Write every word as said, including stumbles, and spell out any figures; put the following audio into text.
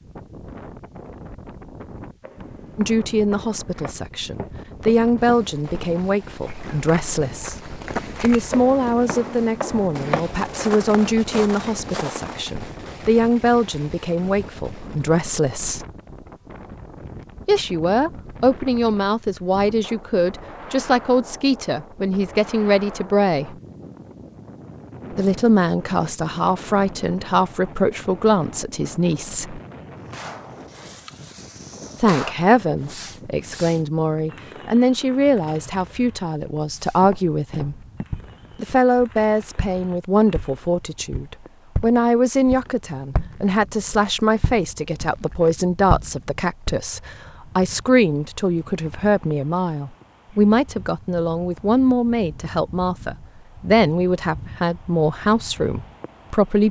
On duty in the hospital section, the young Belgian became wakeful and restless. In the small hours of the next morning, while Patsy was on duty in the hospital section, the young Belgian became wakeful and restless. Yes, you were, opening your mouth as wide as you could, just like old Skeeter when he's getting ready to bray. The little man cast a half-frightened, half-reproachful glance at his niece. "Thank heaven!" exclaimed Maury, and then she realised how futile it was to argue with him. The fellow bears pain with wonderful fortitude. When I was in Yucatan and had to slash my face to get out the poisoned darts of the cactus, I screamed till you could have heard me a mile. We might have gotten along with one more maid to help Martha. Then we would have had more house room, properly